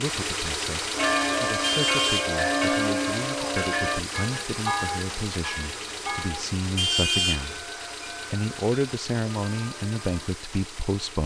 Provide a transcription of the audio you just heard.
Look at the princess. She was such a figure that he agreed that it would be unfitting for her position to be seen in such a gown, and he ordered the ceremony and the banquet to be postponed.